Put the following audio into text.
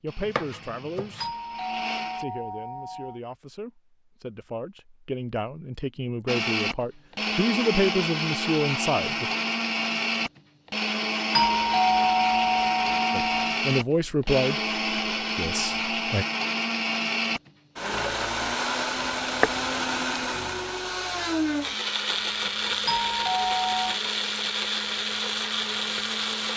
Your papers, travelers. See here then, monsieur the officer, said Defarge, getting down and taking him gravely apart. These are the papers of monsieur inside. And the voice replied, yes.